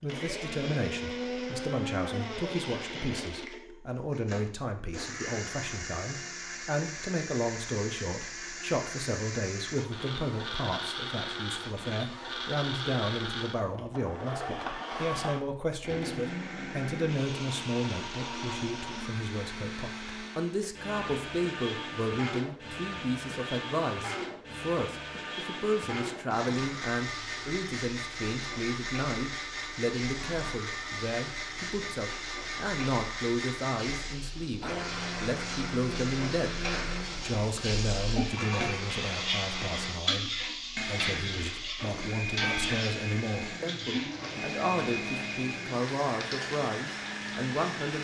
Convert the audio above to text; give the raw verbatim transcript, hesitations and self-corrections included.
With this determination, Mister Munchausen took his watch to pieces, an ordinary timepiece of the old-fashioned kind, and, to make a long story short, shot for several days with the component parts of that useful affair rammed down into the barrel of the old musket. He asked no more questions, but entered a note in a small notebook which he took from his waistcoat pocket. On this scrap of paper were written three pieces of advice. First, if a person is travelling and reaches any strange place at night, let him be careful where he puts up, and not close his eyes in sleep, lest he close them in death. Charles came down to dinner things about half past nine, and said he was not wanted upstairs anymore. Temple had ordered fifty carvars of rice and one hundred